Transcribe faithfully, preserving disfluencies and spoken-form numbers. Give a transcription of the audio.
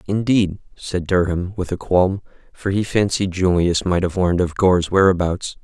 "Indeed," said Durham with a qualm, for he fancied Julius might have learned of Gore's whereabouts.